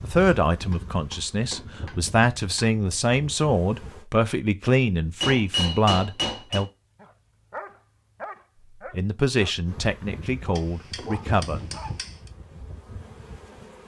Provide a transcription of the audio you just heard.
The third item of consciousness was that of seeing the same sword, perfectly clean and free from blood, held in the position technically called recover.